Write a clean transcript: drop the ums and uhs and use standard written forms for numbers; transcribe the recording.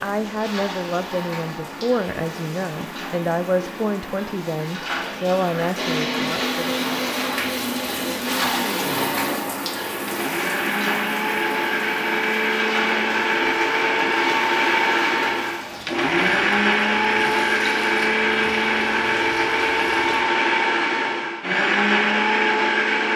I had never loved anyone before, as you know, and I was 4 and 20 then, so I'm asking you too much for this.